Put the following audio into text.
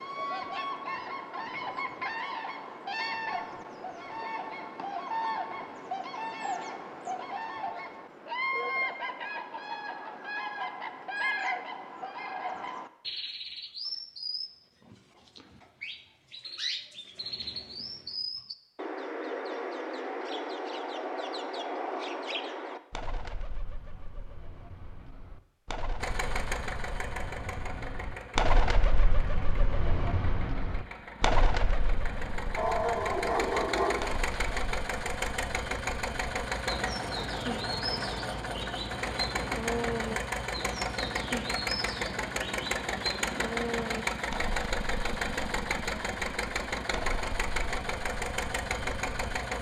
(no speech)